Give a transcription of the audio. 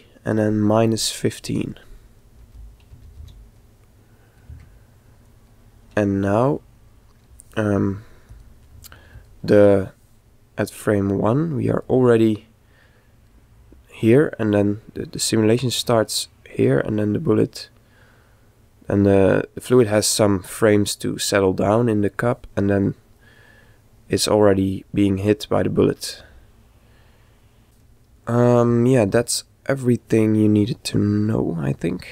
and then minus 15. And now at frame 1 we are already here, and then the simulation starts here, and then the bullet and the fluid has some frames to settle down in the cup, and then it's already being hit by the bullet. Yeah, that's everything you needed to know, I think.